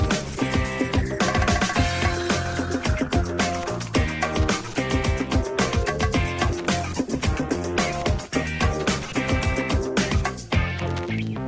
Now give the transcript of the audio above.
(no speech)